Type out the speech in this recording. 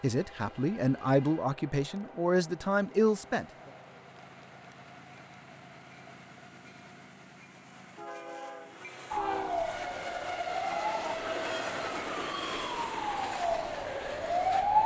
Is it, haply, an idle occupation, or is the time ill spent?